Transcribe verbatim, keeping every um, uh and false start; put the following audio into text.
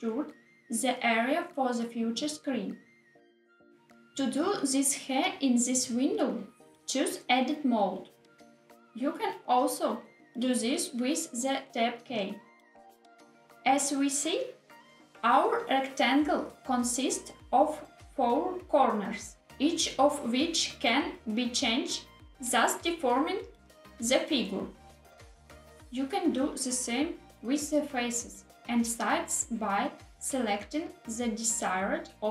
Two. The area for the future screen. To do this here in this window, choose Edit Mode. You can also do this with the Tab key. As we see, our rectangle consists of four corners, each of which can be changed, thus deforming the figure. You can do the same with the faces and sides by selecting the desired